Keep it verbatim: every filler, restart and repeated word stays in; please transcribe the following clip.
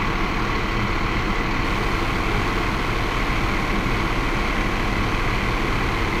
(no speech)